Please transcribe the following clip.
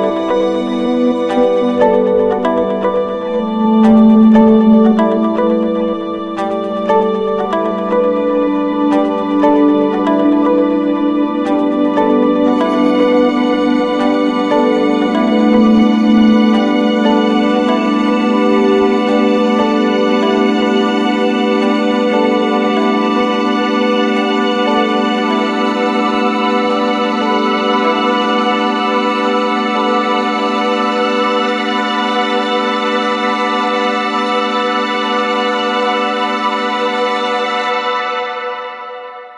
(no speech)